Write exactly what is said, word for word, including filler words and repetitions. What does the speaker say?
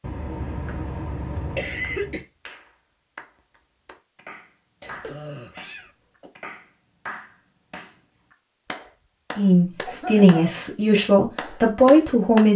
In stealing as usual, the boy to whom